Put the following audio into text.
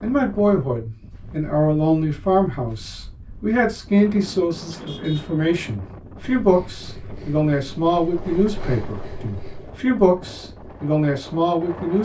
In my boyhood, in our lonely farmhouse, we had scanty sources of information. Few books, with only a small weekly newspaper. Few books, with only a small weekly newspaper.